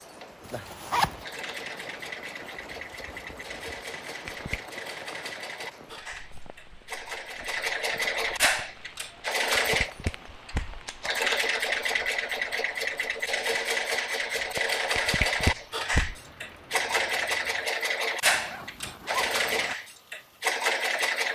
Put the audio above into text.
Dah.